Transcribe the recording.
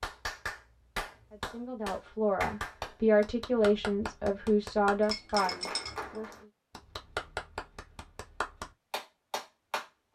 had singled out Flora, the articulations of whose sawdust body were